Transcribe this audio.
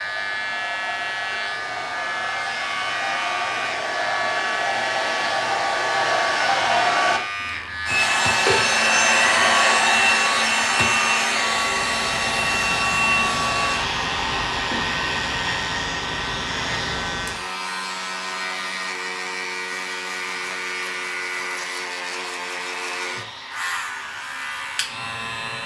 (no speech)